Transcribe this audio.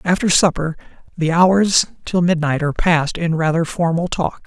After supper, the hours till midnight are passed in rather formal talk.